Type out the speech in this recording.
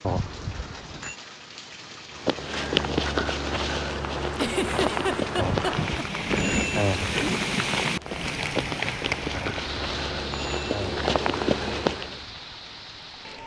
(no speech)